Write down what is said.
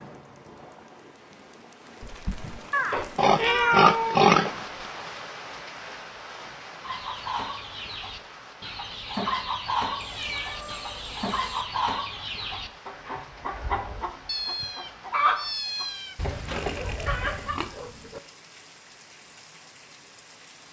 (no speech)